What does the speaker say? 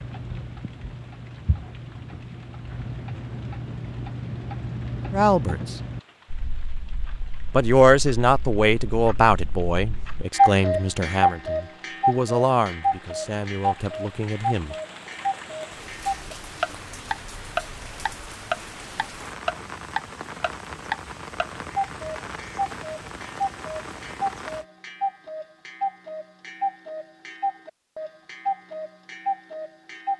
Albert's. But yours is not the way to go about it, boy, exclaimed Mr. Hammerton, who was alarmed because Samuel kept looking at him.